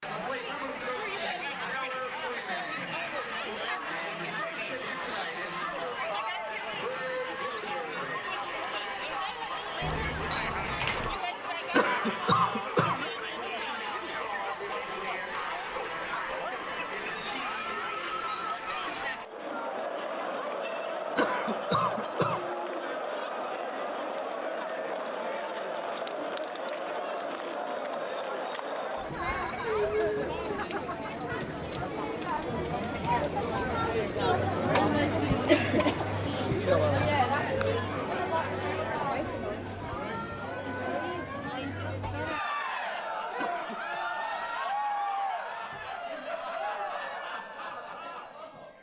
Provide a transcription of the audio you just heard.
(no speech)